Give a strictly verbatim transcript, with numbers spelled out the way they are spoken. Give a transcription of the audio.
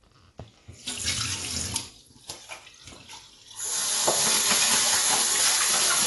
(no speech)